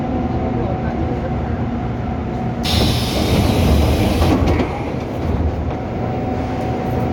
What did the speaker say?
(no speech)